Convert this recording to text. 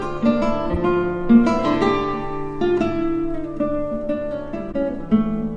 (no speech)